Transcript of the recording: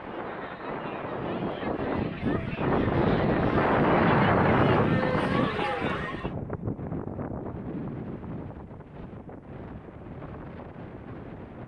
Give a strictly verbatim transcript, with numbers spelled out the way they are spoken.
(no speech)